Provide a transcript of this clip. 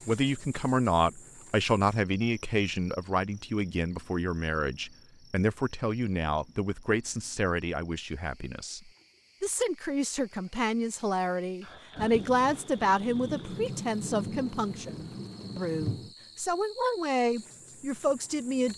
Whether you can come or not, I shall not have any occasion of writing to you again before your marriage, and therefore tell you now that with great sincerity I wish you happiness." This increased her companion's hilarity, and he glanced about him with a pretense of compunction. "True. So in one way, your folks did me a